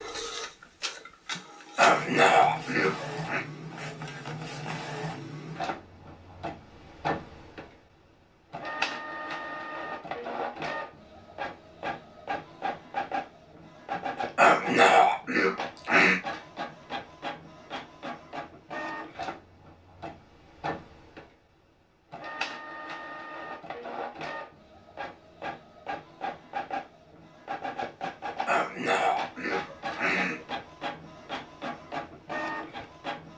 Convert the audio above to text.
(no speech)